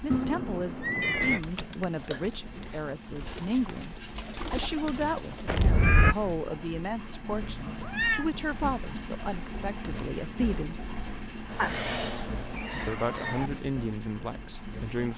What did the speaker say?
Miss Temple is esteemed one of the richest heiresses in England, as she will doubtless inherit the whole of the immense fortune to which her father so unexpectedly acceded. There are about 100 Indians in blacks, and during the